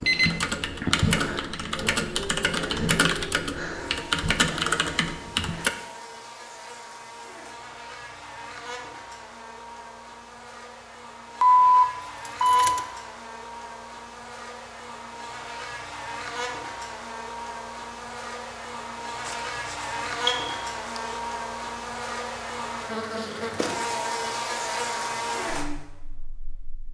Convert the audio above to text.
(no speech)